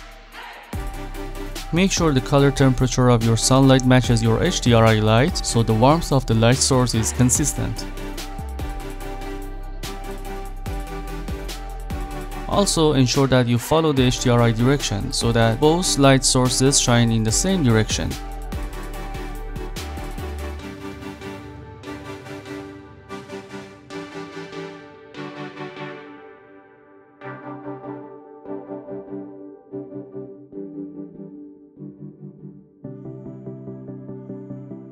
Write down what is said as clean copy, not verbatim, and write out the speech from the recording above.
Make sure the color temperature of your sunlight matches your HDRI light so the warmth of the light source is consistent. Also, ensure that you follow the HDRI direction so that both light sources shine in the same direction.